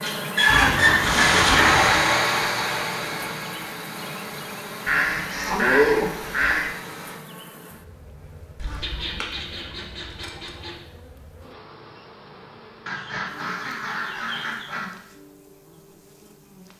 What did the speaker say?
(no speech)